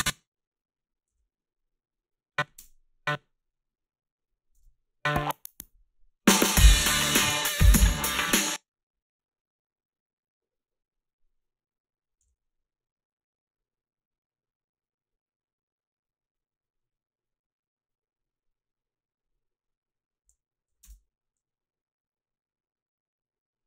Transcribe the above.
(no speech)